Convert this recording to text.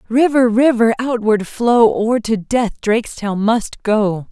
River, river, outward flow, or to death Drakestail must go.